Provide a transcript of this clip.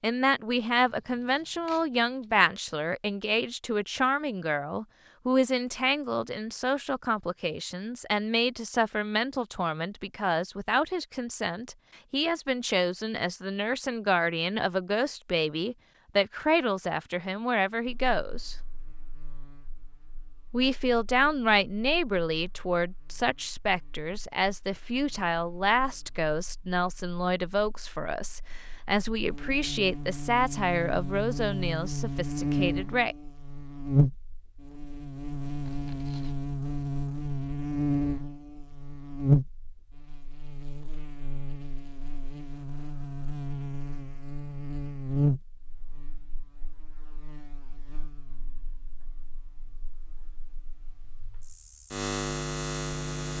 in that we have a conventional young bachelor engaged to a charming girl who is entangled in social complications and made to suffer mental torment because, without his consent, he has been chosen as the nurse and guardian of a ghost baby that cradles after him wherever he goes. We feel downright neighborly toward such specters as the futile last ghost Nelson Lloyd evokes for us, as we appreciate the satire of Rose O'Neill's sophisticated ray.